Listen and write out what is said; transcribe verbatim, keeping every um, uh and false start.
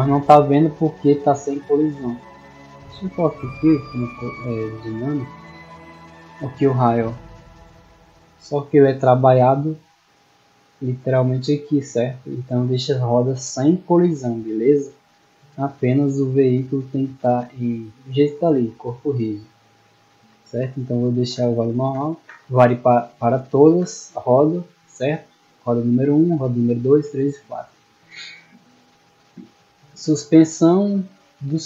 não tá vendo porque tá sem colisão. Deixa eu colocar aqui como é dinâmico. Aqui o raio. Só que ele é trabalhado literalmente aqui, certo? Então deixa as rodas sem colisão, beleza? Apenas o veículo tem que estar em do jeito que tá ali, corpo rígido, certo? Então vou deixar o vale normal, vale para, para todas a roda, certo? Roda número um, roda número dois, três e quatro. Suspensão do